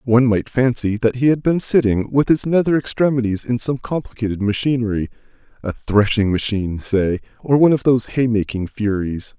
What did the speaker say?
One might fancy that he had been sitting with his nether extremities in some complicated machinery, a threshing machine, say, or one of those haymaking furies.